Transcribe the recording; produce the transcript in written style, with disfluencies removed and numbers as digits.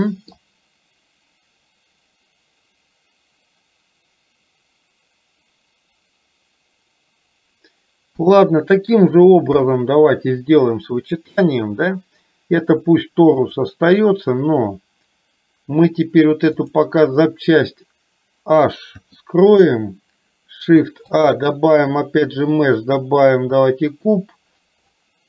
Ладно, таким же образом давайте сделаем с вычитанием, да? Это пусть торус остается, но мы теперь вот эту пока запчасть H скроем. Shift A, добавим опять же mesh, добавим, давайте куб.